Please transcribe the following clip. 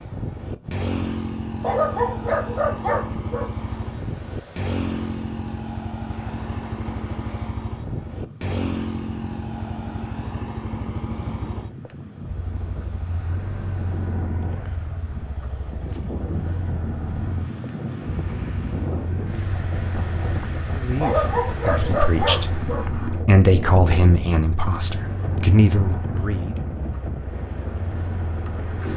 He preached, and they called him an impostor. Could neither read